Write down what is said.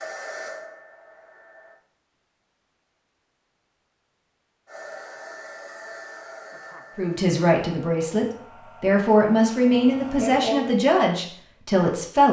Proved his right to the bracelet. Therefore, it must remain in the possession of the judge till its fellow